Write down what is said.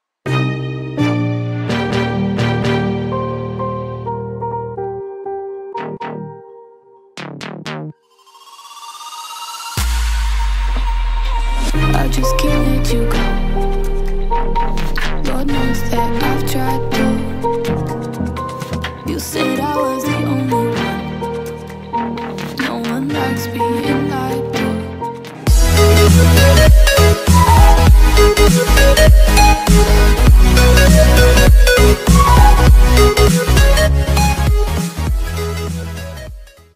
I just can't let you go. Lord knows that I've tried to. You said I was the only one. No one likes being lied to.